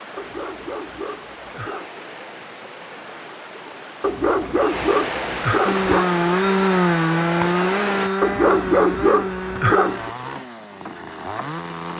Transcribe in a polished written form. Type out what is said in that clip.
(no speech)